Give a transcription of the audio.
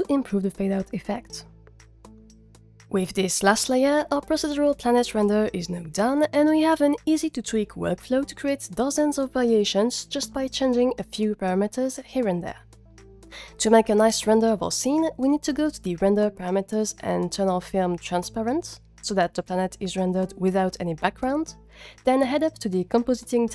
to improve the fade-out effect. With this last layer, our procedural planet render is now done, and we have an easy-to-tweak workflow to create dozens of variations just by changing a few parameters here and there. To make a nice render of our scene, we need to go to the render parameters and turn our film transparent, so that the planet is rendered without any background, then head up to the compositing